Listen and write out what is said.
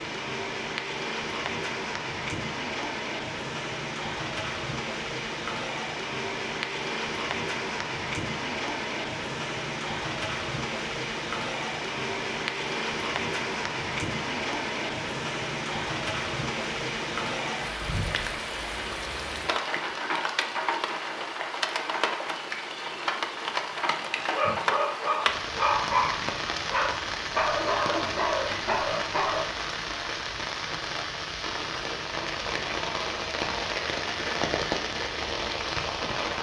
(no speech)